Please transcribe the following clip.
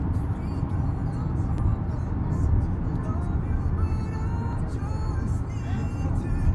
(no speech)